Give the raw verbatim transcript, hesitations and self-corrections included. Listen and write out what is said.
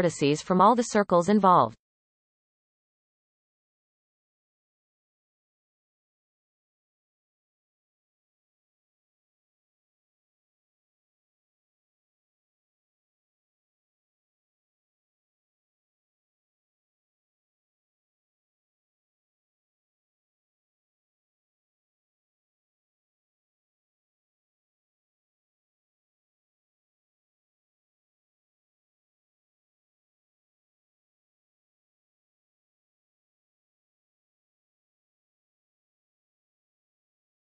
vertices from all the circles involved.